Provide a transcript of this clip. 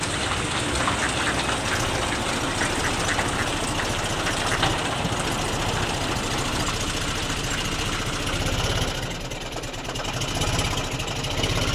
(no speech)